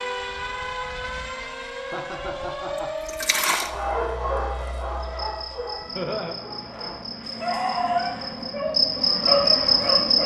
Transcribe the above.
(no speech)